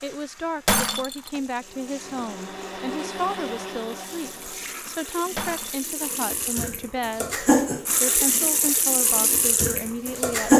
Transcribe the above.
It was dark before he came back to his home, and his father was still asleep. So Tom crept into the hut and went to bed. Their pencils and color boxes were immediately at